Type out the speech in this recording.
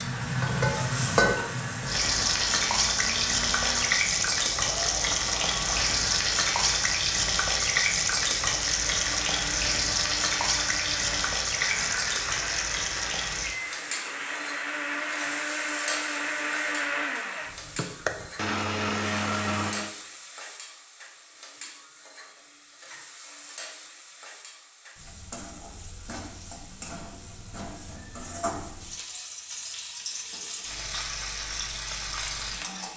(no speech)